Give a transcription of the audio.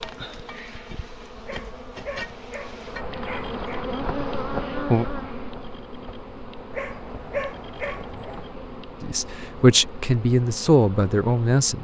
Which can be in the soul by their own essence.